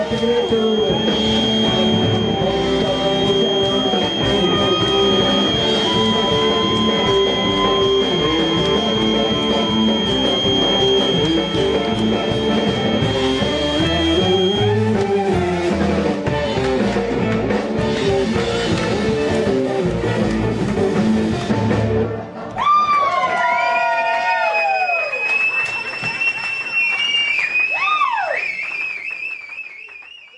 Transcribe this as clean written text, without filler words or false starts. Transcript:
(no speech)